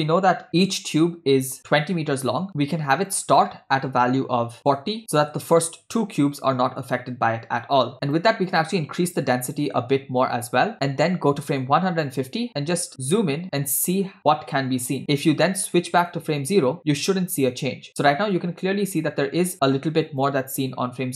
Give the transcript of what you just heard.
We know that each tube is 20 meters long. We can have it start at a value of 40 so that the first 2 cubes are not affected by it at all. And with that, we can actually increase the density a bit more as well, and then go to frame 150 and just zoom in and see what can be seen. If you then switch back to frame 0, you shouldn't see a change. So right now you can clearly see that there is a little bit more that's seen on frame